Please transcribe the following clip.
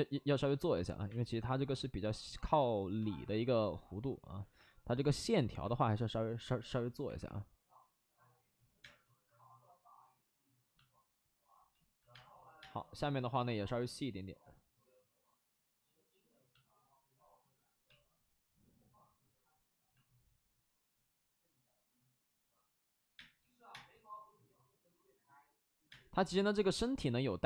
要稍微做一下啊，因为其实它这个是比较靠里的一个弧度啊，它这个线条的话还是要稍微做一下啊。好，下面的话呢也稍微细一点点。它其实呢这个身体呢有